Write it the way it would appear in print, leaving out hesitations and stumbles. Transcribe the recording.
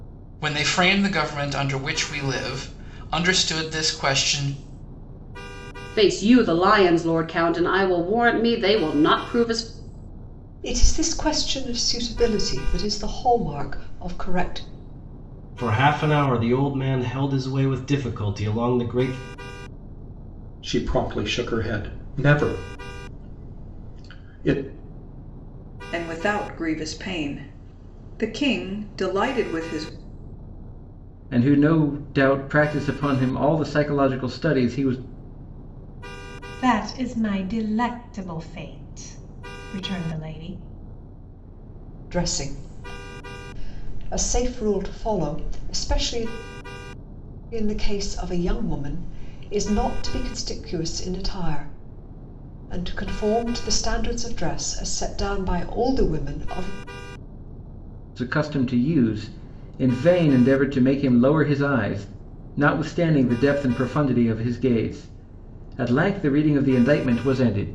when they framed the government under which we live, understood this question. Face you the lions, Lord Count, and I will warrant me they will not prove as... It is this question of suitability that is the hallmark of correct. For half an hour the old man held his way with difficulty along the great... She promptly shook her head. Never. And without grievous pain. The king, delighted with his... And who no doubt practiced upon him all the psychological studies he was... That is my delectable fate, returned the lady. Dressing. A safe rule to follow, especially in the case of a young woman, is not to be conspicuous in attire, and to conform to the standards of dress as set down by older women of... accustomed to use, in vain endeavored to make him lower his eyes, notwithstanding the depth and profundity of his gaze. At length the reading of the indictment was ended.